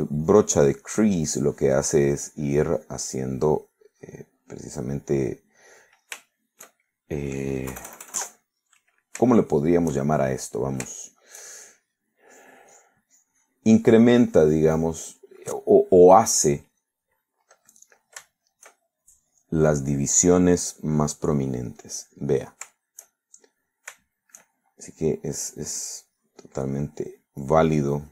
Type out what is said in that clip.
brocha de crease lo que hace es ir haciendo precisamente, ¿cómo le podríamos llamar a esto? Vamos, incrementa, digamos, o hace las divisiones más prominentes. Vea. Así que es totalmente válido